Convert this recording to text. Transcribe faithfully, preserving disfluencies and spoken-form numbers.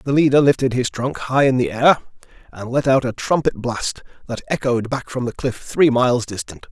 The leader lifted his trunk high in the air and let out a trumpet blast that echoed back from the cliff three miles distant.